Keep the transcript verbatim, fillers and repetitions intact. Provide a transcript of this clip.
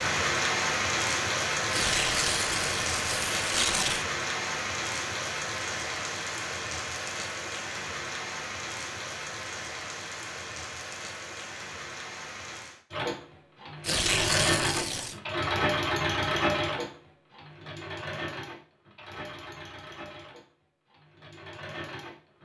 (no speech)